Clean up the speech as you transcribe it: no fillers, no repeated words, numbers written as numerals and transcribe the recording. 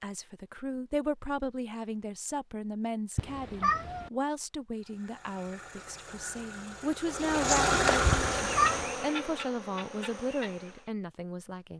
As for the crew, they were probably having their supper in the men's cabin, whilst awaiting the hour fixed for sailing, which was now rapidly approaching. And Fauchelevent was obliterated, and nothing was lacking.